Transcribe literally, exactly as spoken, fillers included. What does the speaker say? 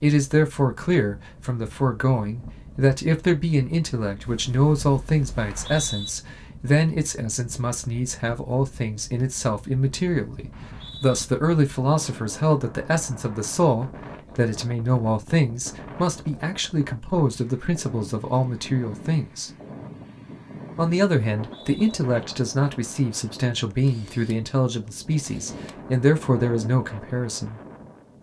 It is therefore clear from the foregoing that if there be an intellect which knows all things by its essence, then its essence must needs have all things in itself immaterially. Thus the early philosophers held that the essence of the soul, that it may know all things, must be actually composed of the principles of all material things. On the other hand, the intellect does not receive substantial being through the intelligible species, and therefore there is no comparison.